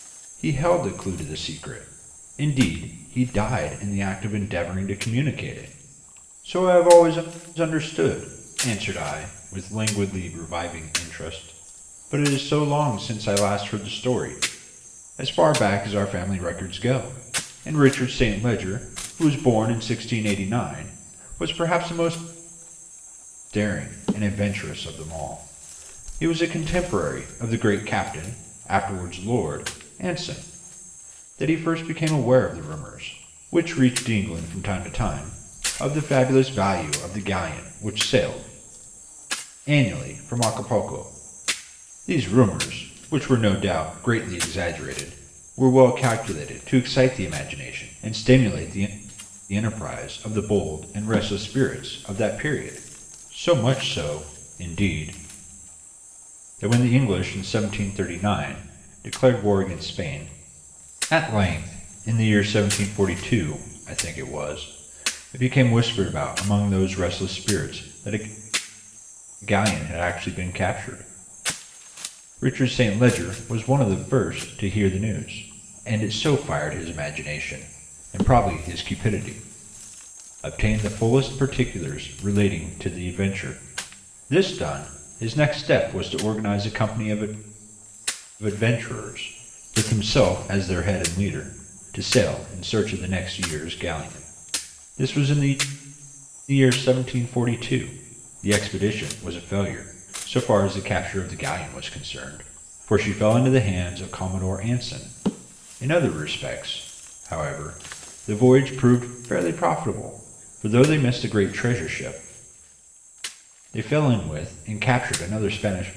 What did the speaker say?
He held the clue to the secret. Indeed, he died in the act of endeavoring to communicate it. So I have always understood, answered I, with languidly reviving interest. But it is so long since I last heard the story, as far back as our family records go, and Richard St. Leger, who was born in 1689, was perhaps the most daring and adventurous of them all. He was a contemporary of the great Captain, afterwards Lord, Anson. That he first became aware of the rumors, which reached England from time to time, of the fabulous value of the galleon which sailed annually from Acapulco. These rumors, which were no doubt greatly exaggerated, were well calculated to excite the imagination and stimulate the enterprise of the bold and restless spirits of that period. So much so, indeed, that when the English in 1739 declared war against Spain, at length, in the year 1742, I think it was, it became whispered about among those restless spirits that a galleon had actually been captured. Richard St. Leger was one of the first to hear the news, and it so fired his imagination, and probably his cupidity, obtained the fullest particulars relating to the adventure. This done, his next step was to organize a company of adventurers, with himself as their head and leader, to sail in search of the next year's galleon. This was in the year 1742. The expedition was a failure, so far as the capture of the galleon was concerned, for she fell into the hands of Commodore Anson. In other respects, however, the voyage proved fairly profitable, for though they missed a great treasure ship, they fell in with and captured another Spanish